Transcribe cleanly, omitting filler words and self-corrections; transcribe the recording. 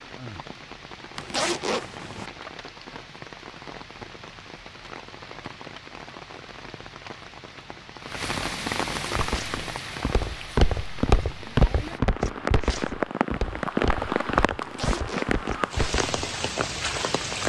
(no speech)